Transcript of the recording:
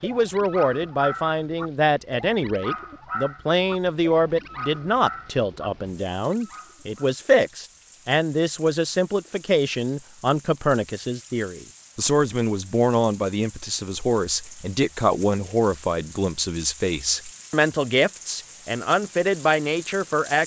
He was rewarded by finding that, at any rate, the plane of the orbit did not tilt up and down. It was fixed, and this was a simplification on Copernicus's theory. The swordsman was borne on by the impetus of his horse, and Dick caught one horrified glimpse of his face. Mental gifts, and unfitted by nature for